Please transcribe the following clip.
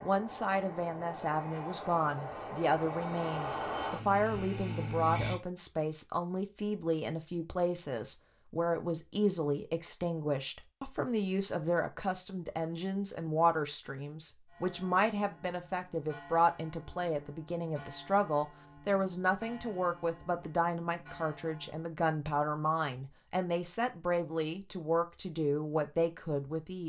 One side of Van Ness Avenue was gone, the other remained, the fire leaving the broad open space only feebly in a few places, where it was easily extinguished. Off from the use of their accustomed engines and water streams, which might have been effective if brought into play at the beginning of the struggle, there was nothing to work with but the dynamite cartridge and the gunpowder mine, and they set bravely to work to do what they could with ease.